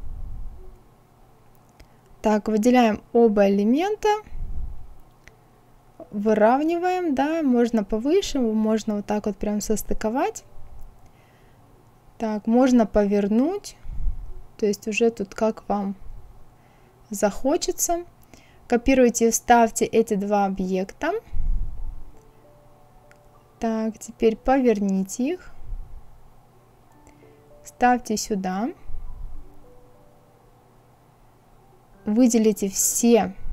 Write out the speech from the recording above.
Так, выделяем оба элемента, выравниваем, да, можно повыше, можно вот так вот прям состыковать. Так, можно повернуть, то есть уже тут как вам захочется. Копируйте и вставьте эти два объекта. Так, теперь поверните их, ставьте сюда, выделите все